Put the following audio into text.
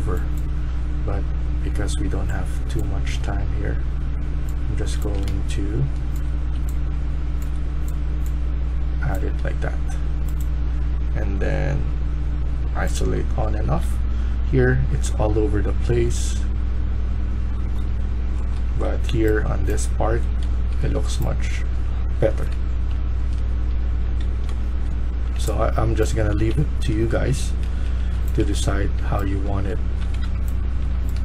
but because we don't have too much time here, I'm just going to add it like that, and then isolate on and off. Here it's all over the place, but here on this part it looks much better. So I'm just gonna leave it to you guys to decide how you want it